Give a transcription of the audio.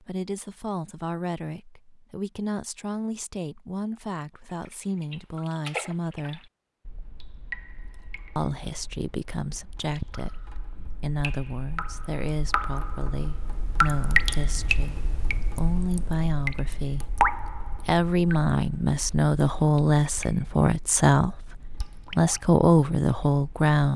But it is the fault of our rhetoric that we cannot strongly state one fact without seeming to belie some other. All history becomes subjective. In other words, there is properly no history, only biography. Every mind must know the whole lesson for itself, must go over the whole ground.